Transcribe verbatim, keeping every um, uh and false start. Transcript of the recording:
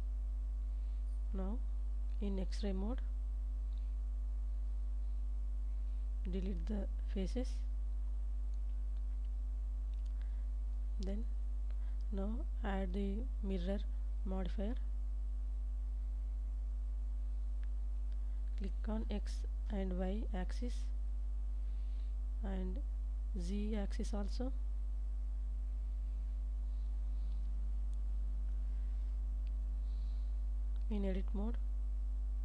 Now in X-ray mode, delete the faces. Then now add the mirror modifier. Click on X and Y axis and Z axis also. In edit mode,